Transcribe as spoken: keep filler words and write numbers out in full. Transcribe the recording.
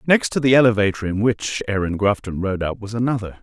Next to the elevator in which Aaron Grafton rode up was another,